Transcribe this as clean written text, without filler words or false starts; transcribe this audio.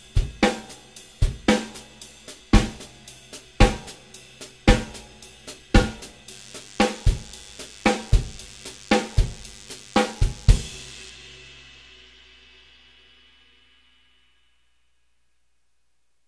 (no speech)